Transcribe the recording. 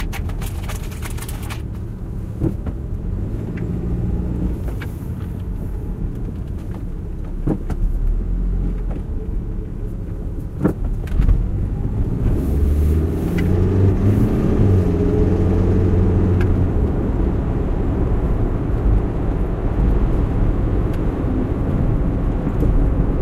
(no speech)